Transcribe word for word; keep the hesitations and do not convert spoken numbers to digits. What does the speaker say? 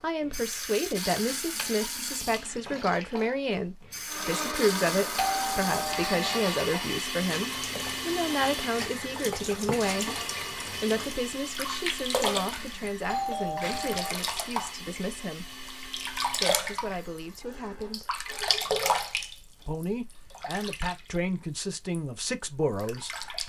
I am persuaded that Missus Smith suspects his regard for Marianne, disapproves of it, perhaps because she has other views for him, and on that account is eager to get him away, and that the business which she sends aloft to transact is invented as an excuse to dismiss him. This is what I believe to have happened. Pony, and a pack train consisting of six burros,